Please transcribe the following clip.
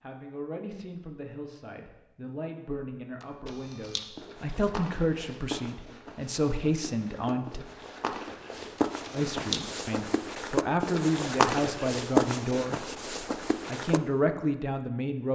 Having already seen from the hillside the light burning in our upper windows, I felt encouraged to proceed, and so hastened on to High Street, for after leaving the house by the garden door, I came directly down the main road